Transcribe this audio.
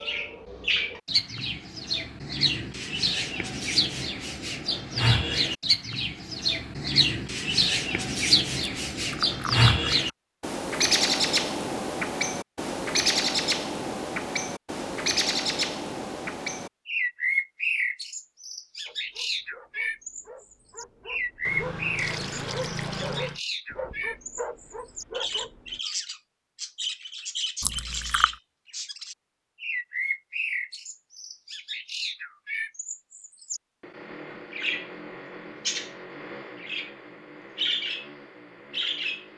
(no speech)